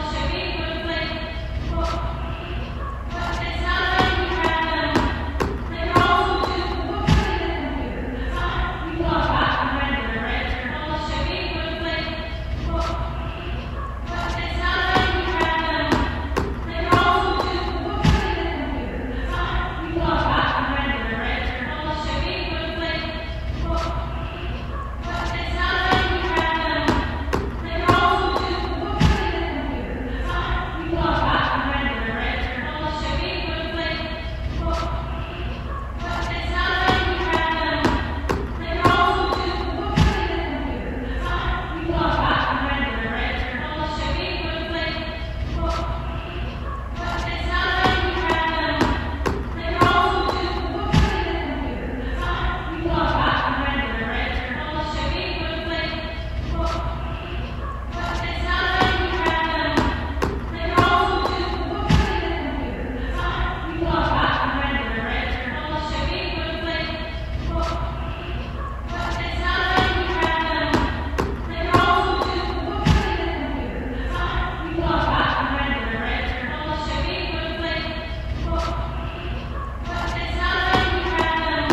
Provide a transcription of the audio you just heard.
(no speech)